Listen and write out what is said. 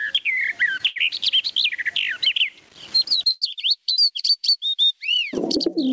(no speech)